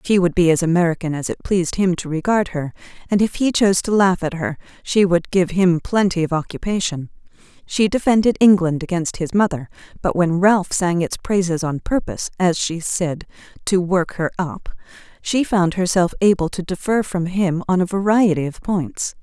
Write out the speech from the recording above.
He would be as American as it pleased him to regard her, and if he chose to laugh at her, she would give him plenty of occupation. She defended England against his mother, but when Ralph sang its praises on purpose, as she said, to work her up, she found herself able to differ from him on a variety of points.